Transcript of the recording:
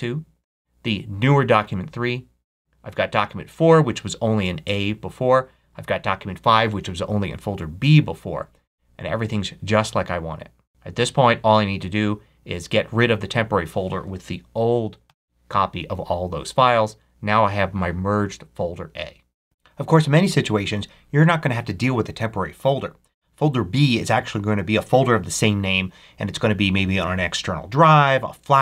2, the newer document 3. I've got document 4 which was only in A before. I've got document 5 which was only in folder B before. And everything's just like I want it. At this point all I need to do is get rid of the temporary folder with the old copy of all those files. Now I have my merged folder A. Of course in many situations you're not going to have to deal with a temporary folder. Folder B is actually going to be a folder of the same name and it's going to be maybe on an external drive, a flash